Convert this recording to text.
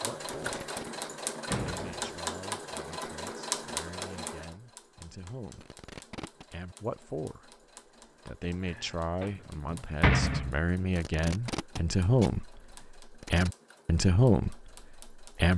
Into home. And what for? That they may try a month hence to marry me again into home. And into home.